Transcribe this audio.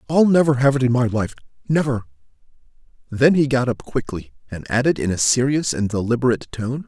I'll never have it in my life. Never." Then he got up quickly and added in a serious and deliberate tone,